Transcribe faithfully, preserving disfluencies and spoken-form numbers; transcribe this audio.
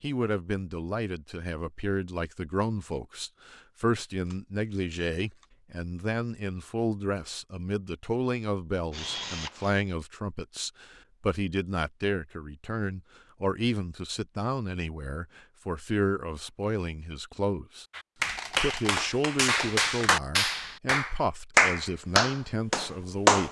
he would have been delighted to have appeared like the grown folks, first in negligee, and then in full dress amid the tolling of bells and the clang of trumpets. But he did not dare to return, or even to sit down anywhere, for fear of spoiling his clothes. Put his shoulder to the crowbar, and puffed as if nine-tenths of the weight